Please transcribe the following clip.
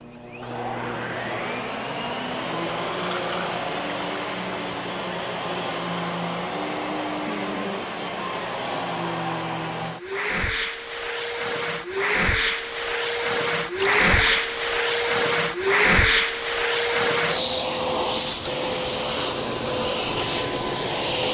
(no speech)